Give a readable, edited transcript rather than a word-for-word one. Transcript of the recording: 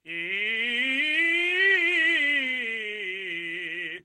(no speech)